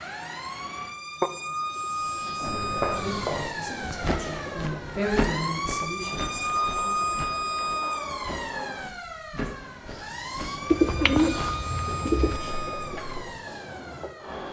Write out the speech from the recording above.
precipitate form very dilute solutions.